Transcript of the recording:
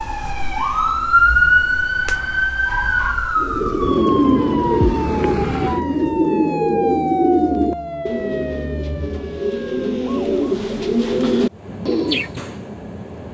(no speech)